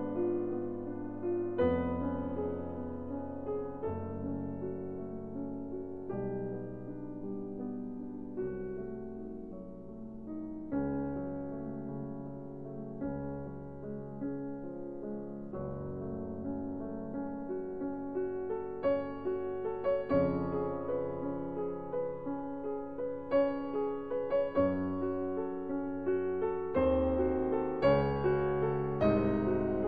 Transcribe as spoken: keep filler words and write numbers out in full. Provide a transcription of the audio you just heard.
(no speech)